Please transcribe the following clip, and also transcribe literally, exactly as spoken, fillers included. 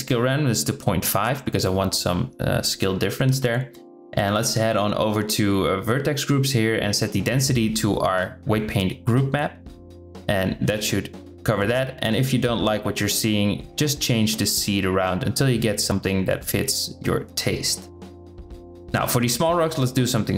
skill random is to zero point five because I want some uh, skill difference there. And let's head on over to uh, vertex groups here and set the density to our weight paint group map. And that should cover that. And if you don't like what you're seeing, just change the seed around until you get something that fits your taste. Now for these small rocks, let's do something